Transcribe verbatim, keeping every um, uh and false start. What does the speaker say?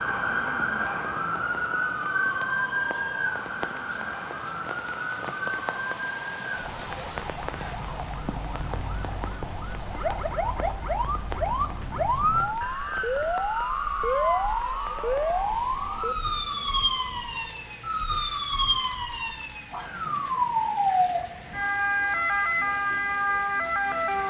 (no speech)